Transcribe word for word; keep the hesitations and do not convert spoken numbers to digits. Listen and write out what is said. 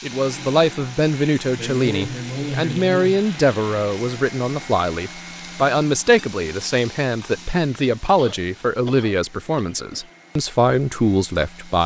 It was The Life of Benvenuto Cellini, and Marion Devereux was written on the flyleaf by unmistakably the same hand that penned the apology for Olivia's performances. Fine tools left by